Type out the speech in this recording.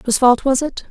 Whose fault was it?